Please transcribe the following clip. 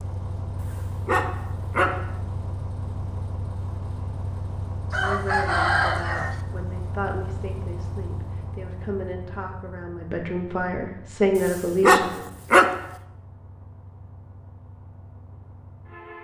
When they thought me safely asleep, they would come in and talk around my bedroom fire, saying that if Alicia